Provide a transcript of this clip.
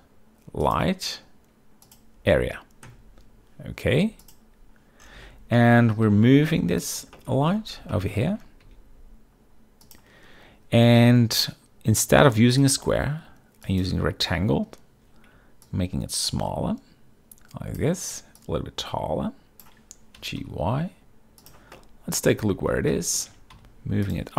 light area. Okay. And we're moving this light over here. And instead of using a square, I'm using a rectangle, making it smaller, like this, a little bit taller. GY. Let's take a look where it is. Moving it